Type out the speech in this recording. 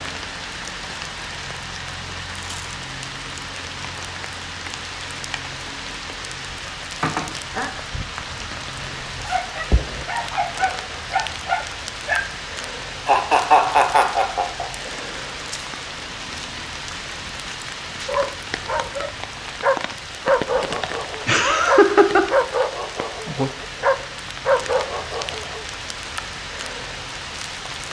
(no speech)